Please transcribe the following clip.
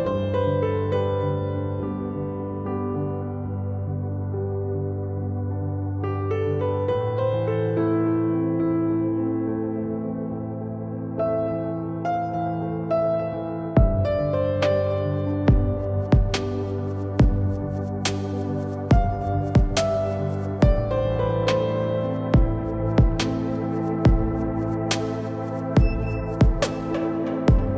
(no speech)